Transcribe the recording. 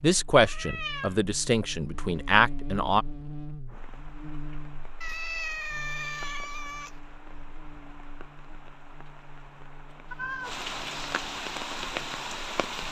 This question of the distinction between act and ought